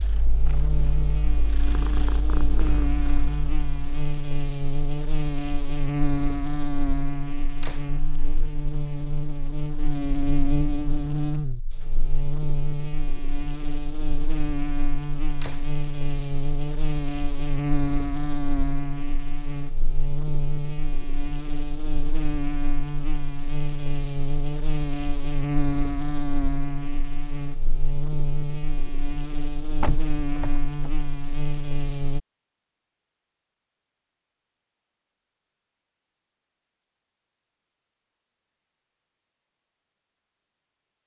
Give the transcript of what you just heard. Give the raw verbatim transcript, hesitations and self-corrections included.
(no speech)